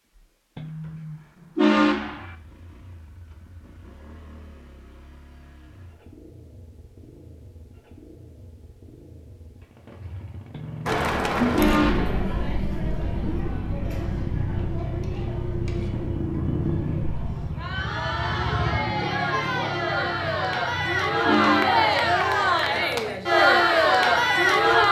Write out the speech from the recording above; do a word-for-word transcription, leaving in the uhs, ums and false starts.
(no speech)